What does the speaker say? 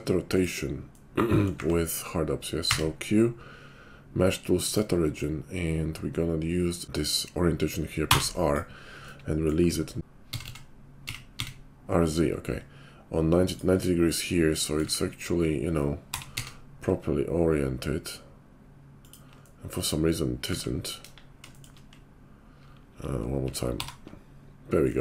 rotation with hard ups. Yes, so Q, mesh tool, set origin, and we're gonna use this orientation here, press R, and release it. RZ, okay, on 90 degrees here, so it's actually, you know, properly oriented. And for some reason it isn't. One more time. There we go.